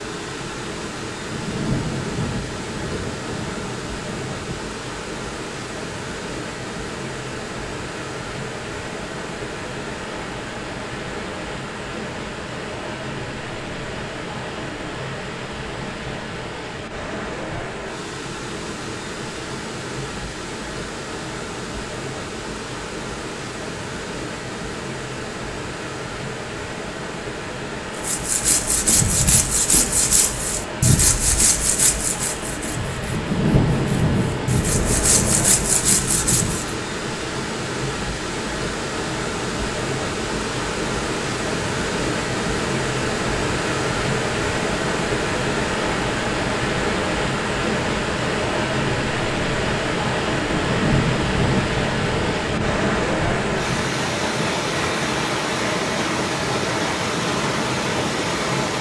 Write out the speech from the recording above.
(no speech)